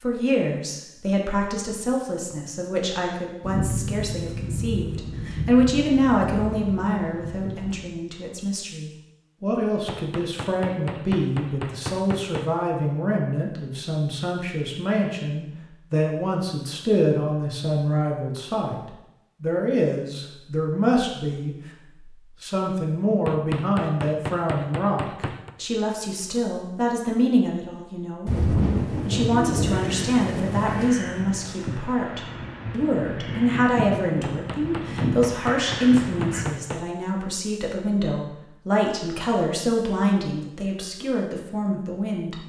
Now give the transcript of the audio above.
For years, they had practiced a selflessness of which I could once scarcely have conceived, and which even now I could only admire without entering into its mystery. What else could this fragment be but the sole surviving remnant of some sumptuous mansion that once had stood on this unrivaled site? There must be, something more behind that frowning rock. She loves you still. That is the meaning of it all, you know. And she wants us to understand that for that reason we must keep apart. Endured, and had I ever endured them? Those harsh influences that I now perceived at the window, light and color so blinding that they obscured the form of the wind.